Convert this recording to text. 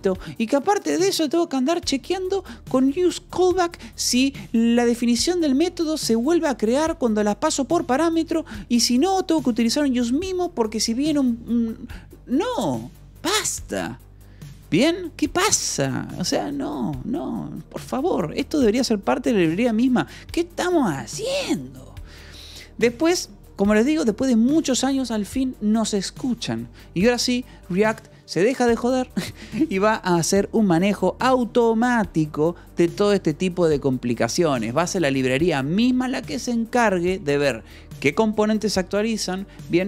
y que aparte de eso tengo que andar chequeando con useCallback si la definición del método se vuelve a crear cuando la paso por parámetro, y si no tengo que utilizar un useMemo porque si viene no, basta. ¿Bien? ¿Qué pasa? O sea, no, por favor, esto debería ser parte de la librería misma. ¿Qué estamos haciendo? Después, como les digo, después de muchos años al fin nos escuchan, y ahora sí, React se deja de joder y va a hacer un manejo automático de todo este tipo de complicaciones. Va a ser la librería misma la que se encargue de ver qué componentes se actualizan, bien,